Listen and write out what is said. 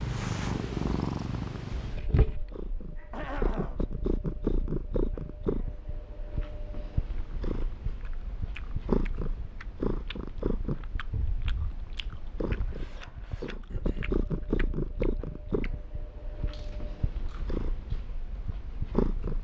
(no speech)